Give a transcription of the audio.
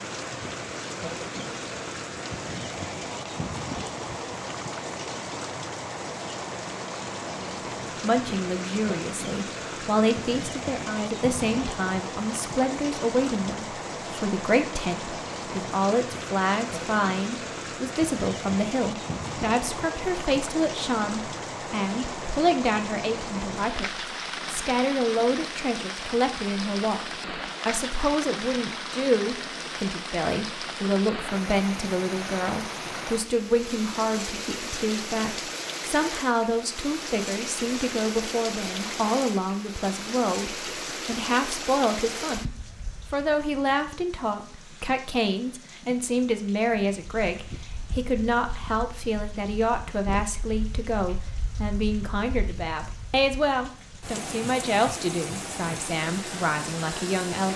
Munching luxuriously, while they feasted their eyes at the same time on the splendors awaiting them, for the great tent, with all its flags flying, was visible from the hill. Dad scrubbed her face till it shone, and, pulling down her apron to wipe it, scattered a load of treasures collected in her walk. "I suppose it wouldn't do," hinted Billy, with a look from Ben to the little girl, who stood winking hard to keep the tears back. Somehow those two figures seemed to go before Ben all along the pleasant road, and half spoiled his fun. For though he laughed and talked, cut canes, and seemed as merry as a grig, he could not help feeling that he ought to have asked leave to go, and been kinder to Bab. "May as well. Don't see much else to do," sighed Sam, rising like a young elk.